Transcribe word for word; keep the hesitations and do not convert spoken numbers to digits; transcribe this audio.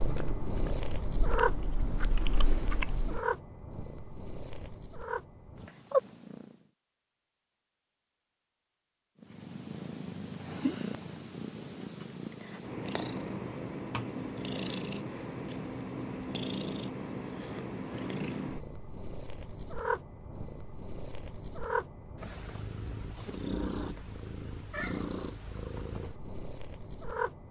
(no speech)